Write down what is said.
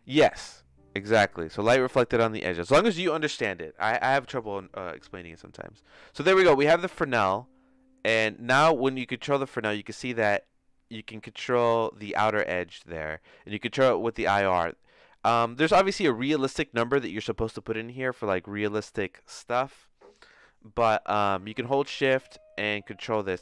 Yes, exactly. So light reflected on the edge. As long as you understand it. I have trouble explaining it sometimes. So there we go. We have the Fresnel. And now when you control the Fresnel, you can see that you can control the outer edge there. And you control it with the IR. There's obviously a realistic number that you're supposed to put in here for like realistic stuff. But you can hold shift and control this.